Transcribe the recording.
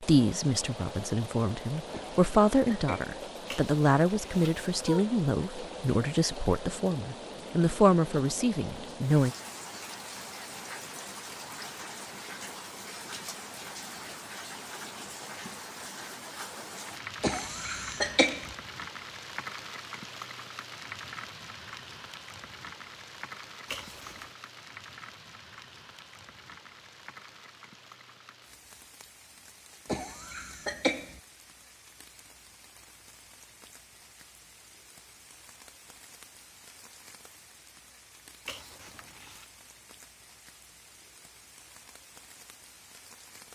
These, Mr. Robinson informed him, were father and daughter, that the latter was committed for stealing a loaf in order to support the former, and the former for receiving it, knowing